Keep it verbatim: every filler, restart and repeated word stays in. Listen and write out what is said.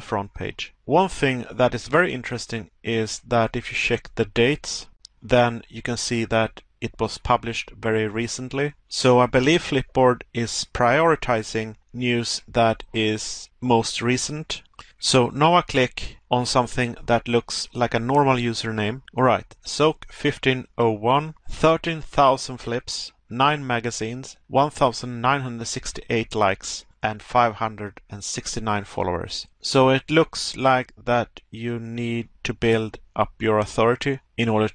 front page. One thing that is very interesting is that if you check the dates, then you can see that it was published very recently. So I believe Flipboard is prioritizing news that is most recent. So now I click on something that looks like a normal username. Alright, Soak fifteen oh one, thirteen thousand flips, nine magazines, one thousand nine hundred sixty-eight likes, and five hundred sixty-nine followers. So it looks like that you need to build up your authority in order